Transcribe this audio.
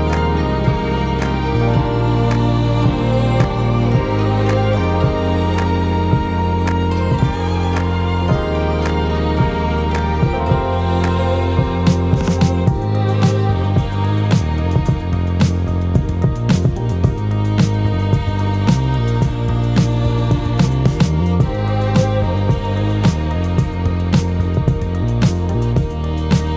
(no speech)